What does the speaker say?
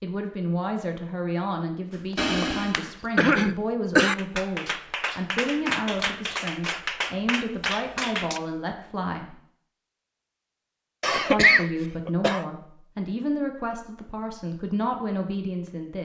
It would have been wiser to hurry on and give the beast no time to spring, but the boy was overbold, and filling an arrow to the string, aimed at the bright eyeball and let fly. Fight for you, but no more. And even the request of the parson could not win obedience in this.